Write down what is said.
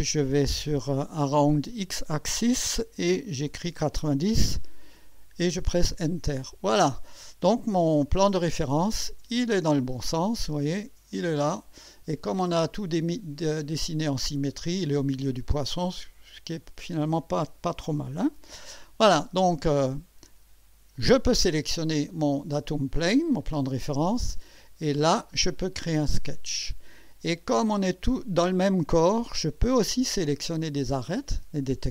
Je vais sur Around X-Axis et j'écris 90 et je presse Enter. Voilà, donc mon plan de référence, il est dans le bon sens, vous voyez, il est là. Et comme on a tout dessiné en symétrie, il est au milieu du poisson, ce qui est finalement pas trop mal, hein. Voilà, donc je peux sélectionner mon datum plane, mon plan de référence, et là, je peux créer un sketch. Et comme on est tout dans le même corps, je peux aussi sélectionner des arêtes et des